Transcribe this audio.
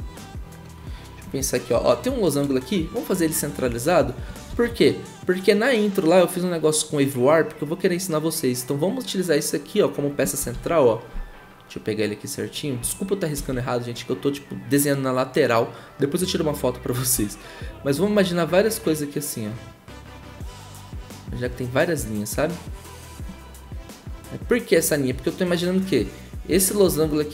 Deixa eu pensar aqui, ó. Tem um losango aqui, vamos fazer ele centralizado. Por quê? Porque na intro lá eu fiz um negócio com Wave Warp que eu vou querer ensinar vocês. Então vamos utilizar isso aqui, ó, como peça central, ó. Deixa eu pegar ele aqui certinho. Desculpa eu estar riscando errado, gente, que eu tô, tipo, desenhando na lateral. Depois eu tiro uma foto pra vocês. Mas vamos imaginar várias coisas aqui assim, ó. Já que tem várias linhas, sabe? Por que essa linha? Porque eu tô imaginando que esse losango aqui